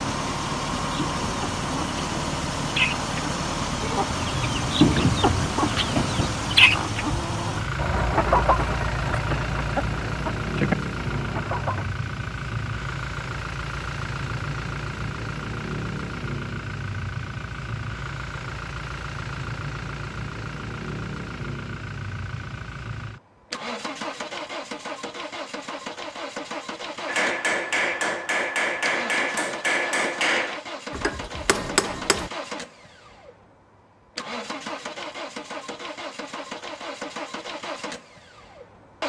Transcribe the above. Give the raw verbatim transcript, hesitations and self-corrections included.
(no speech)